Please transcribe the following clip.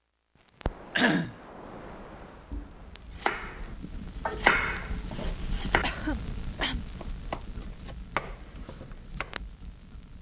(no speech)